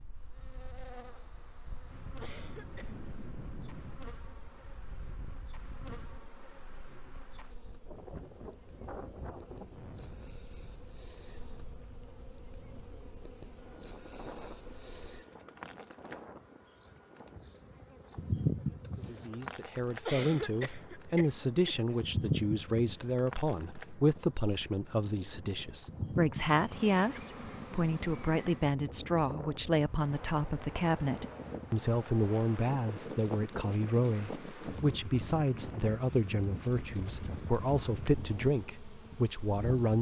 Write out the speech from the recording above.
The disease that Herod fell into, and the sedition which the Jews raised thereupon, with the punishment of the seditious. "Greg's hat?" he asked, pointing to a brightly banded straw which lay upon the top of the cabinet. "Himself in the warm baths that were at Kaliroe, which besides their other general virtues were also fit to drink, which water runs